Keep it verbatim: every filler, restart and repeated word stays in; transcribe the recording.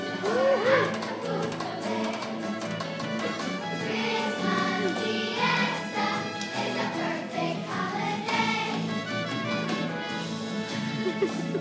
(no speech)